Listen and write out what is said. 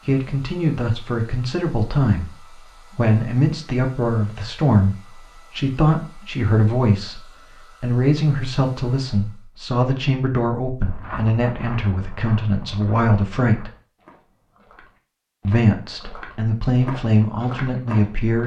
He had continued thus for a considerable time, when, amidst the uproar of the storm, she thought she heard a voice, and raising herself to listen, saw the chamber door open, and Annette enter with a countenance of wild affright. Advanced, and the playing flame alternately appear